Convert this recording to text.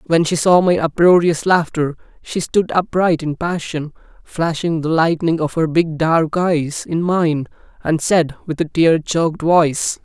When she saw my uproarious laughter, she stood upright in passion, flashing the lightning of her big dark eyes in mine, and said with a tear-choked voice,